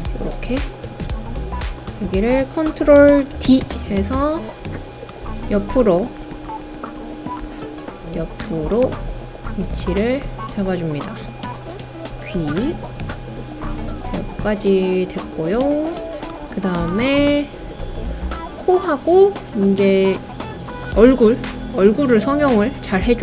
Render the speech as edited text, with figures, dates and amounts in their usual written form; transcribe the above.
이렇게 여기를 컨트롤 D 해서 옆으로 위치를 잡아줍니다. 귀 여기까지 됐고요. 그 다음에 코하고 이제 얼굴을 성형을 잘 해줘.